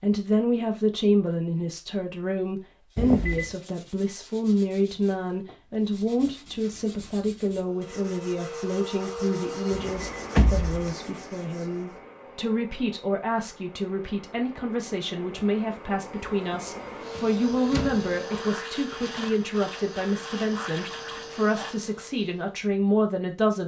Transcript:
And then we have the Chamberlain in his turret room, envious of that blissful married man, and warmed to a sympathetic glow with Olivia floating through the images that rose before him. To repeat or ask you to repeat any conversation which may have passed between us, for you will remember it was too quickly interrupted by Mr. Benson for us to succeed in uttering more than a dozen